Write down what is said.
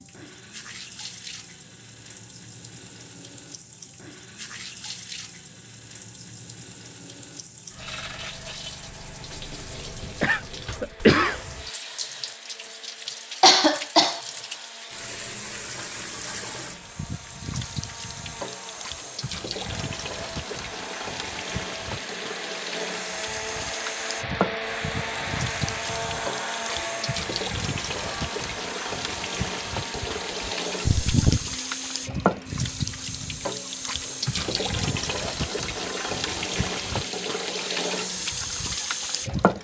(no speech)